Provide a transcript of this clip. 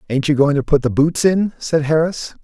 "Ain't you going to put the boots in?" said Harris.